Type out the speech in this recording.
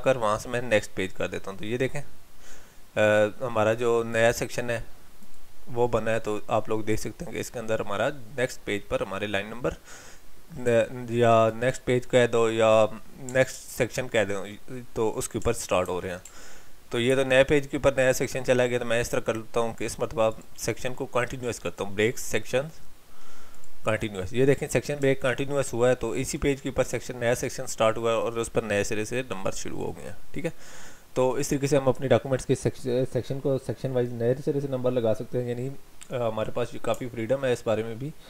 कर वहाँ से मैं नेक्स्ट पेज कर देता हूँ। तो ये देखें हमारा जो नया सेक्शन है वो बना है, तो आप लोग देख सकते हैं कि इसके अंदर हमारा नेक्स्ट पेज पर हमारे लाइन नंबर या नेक्स्ट पेज कह दो या नेक्स्ट सेक्शन कह दो, तो उसके ऊपर स्टार्ट हो रहे हैं। तो ये तो नए पेज के ऊपर नया सेक्शन चला गया। तो मैं इस तरह करता हूँ कि इस मतलब सेक्शन को कंटिन्यूस करता हूँ, ब्रेक सेक्शन कंटिन्यूस। ये देखें सेक्शन ब्रेक कंटिन्यूस हुआ है, तो इसी पेज के ऊपर सेक्शन नया सेक्शन स्टार्ट हुआ है और उस पर नए सिरे से नंबर शुरू हो गए हैं। ठीक है, तो इस तरीके से हम अपने डॉक्यूमेंट्स के सेक्शन को सेक्शन वाइज नए सिरे से नंबर लगा सकते हैं। यानी हमारे पास काफ़ी फ्रीडम है इस बारे में भी